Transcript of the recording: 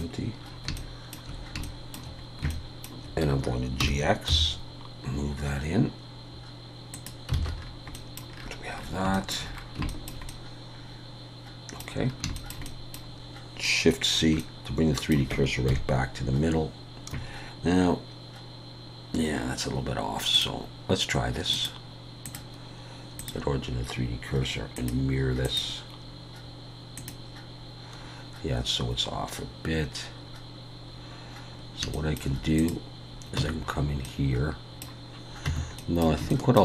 And I'm going to GX, move that in. Do we have that? Okay. Shift C to bring the 3D cursor right back to the middle. Now, yeah, that's a little bit off, so let's try this. Set origin of 3D cursor and mirror this. Yeah, so it's off a bit. So what I can do is I can come in here. No, I think what I'll